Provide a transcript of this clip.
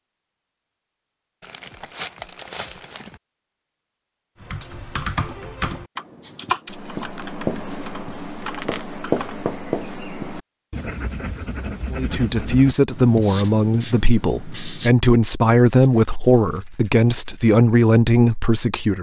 To diffuse it the more among the people, and to inspire them with horror against the unrelenting persecutor.